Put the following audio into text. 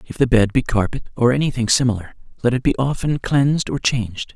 If the bed be carpet or anything similar, let it be often cleansed or changed.